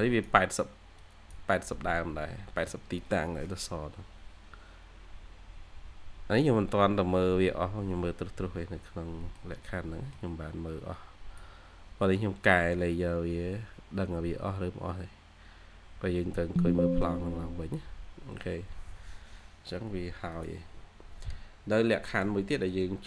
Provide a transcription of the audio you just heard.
vì 80 đàm này 80 tí tàng này tôi so ấy nhưng mình toàn là mơ việc nhưng mơ tôi về nó không lại khăn nữa nhưng bạn mơ và đến trong cài lại giờ vậy đừng là bị rồi và dừng từng coi mơ plan làm vậy nhé ok chẳng vì hào vậy đây lẹ khăn mới tiết là dừng